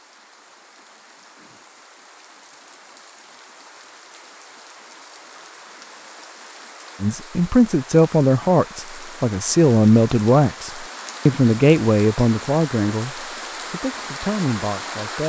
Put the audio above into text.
Imprints itself on their hearts like a seal on melted wax. From the gateway upon the quadrangle, he thinks of a timing box like that.